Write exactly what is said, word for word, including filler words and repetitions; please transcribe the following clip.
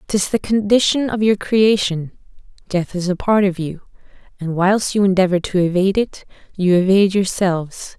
'Tis the condition of your creation. Death is a part of you, and whilst you endeavour to evade it, you evade yourselves.